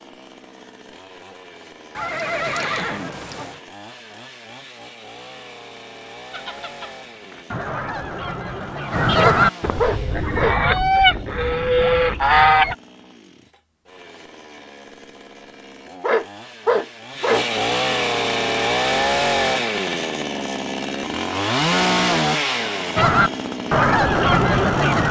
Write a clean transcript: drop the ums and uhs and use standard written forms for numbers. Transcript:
(no speech)